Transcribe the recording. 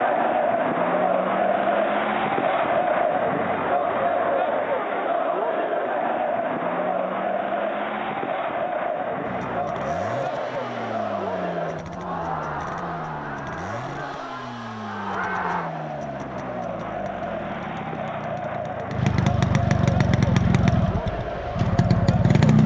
(no speech)